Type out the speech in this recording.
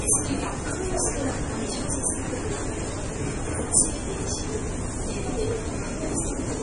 (no speech)